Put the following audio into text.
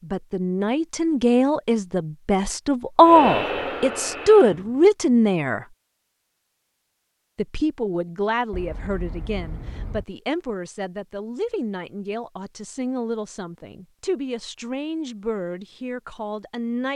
But the nightingale is the best of all. It stood written there. The people would gladly have heard it again, but the emperor said that the living nightingale ought to sing a little something. To be a strange bird here called a nightingale.